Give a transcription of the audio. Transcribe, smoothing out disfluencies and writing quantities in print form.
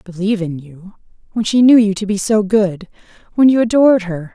believe in you, when she knew you to be so good, when you adored her,